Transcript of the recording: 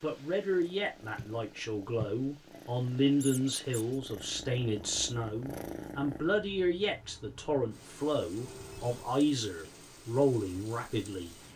But redder yet that light shall glow on Linden's hills of stained snow, and bloodier yet the torrent flow of Iser rolling rapidly.